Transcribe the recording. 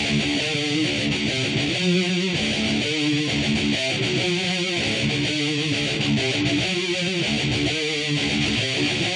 (no speech)